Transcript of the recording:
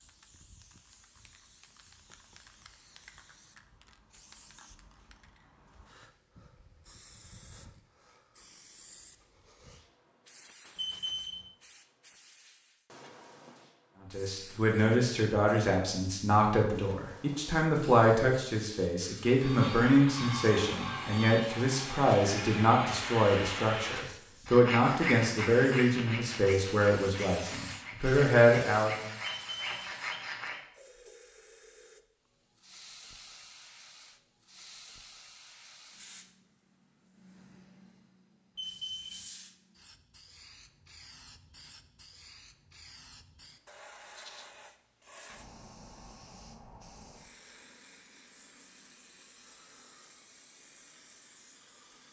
Who had noticed her daughter's absence, knocked at the door. Each time the fly touched his face it gave him a burning sensation, and yet to his surprise it did not destroy the structure, though it knocked against the very region of his face where it was rising. She put her head out.